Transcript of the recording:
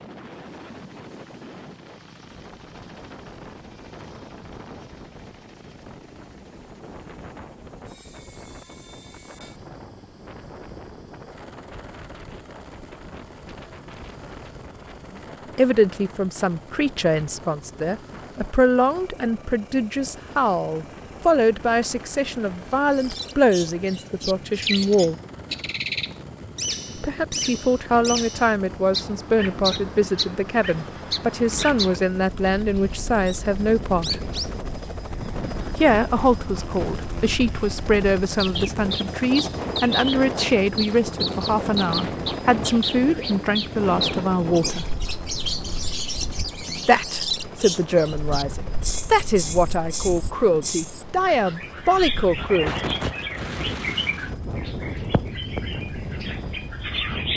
evidently from some creature ensconced there, a prolonged and prodigious howl, followed by a succession of violent blows against the partition wall. Perhaps he thought how long a time it was since Bonaparte had visited the cabin, but his son was in that land in which sighs have no part. Here a halt was called. A sheet was spread over some of the stunted trees, and under its shade we rested for half an hour, had some food, and drank the last of our water. "That," said the German, rising, "that is what I call cruelty, diabolical cruelty."